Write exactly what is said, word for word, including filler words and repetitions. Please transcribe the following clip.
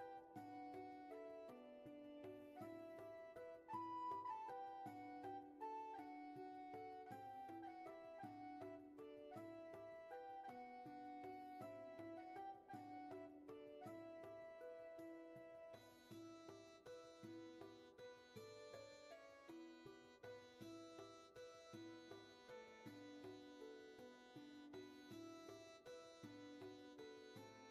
(no speech)